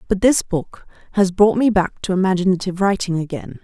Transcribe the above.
But this book has brought me back to imaginative writing again.